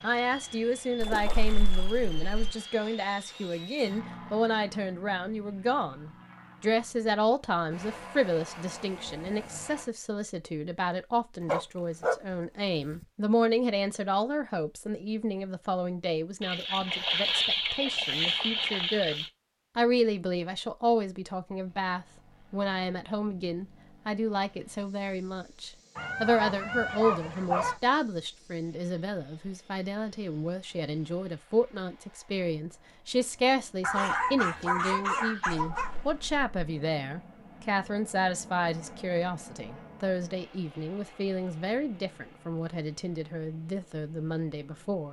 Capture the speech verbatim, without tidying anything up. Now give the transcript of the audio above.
I asked you as soon as I came into the room, and I was just going to ask you again, but when I turned round, you were gone. Dress is at all times a frivolous distinction, and excessive solicitude about it often destroys its own aim. The morning had answered all her hopes, and the evening of the following day was now the object of expectation, the future good. I really believe I shall always be talking of Bath when I am at home again. I do like it so very much. Of her other, her older, her more established friend, Isabella, of whose fidelity and worth she had enjoyed a fortnight's experience, she scarcely saw anything during the evening. "What chap have you there?" Catherine satisfied his curiosity Thursday evening with feelings very different from what had attended her thither the Monday before.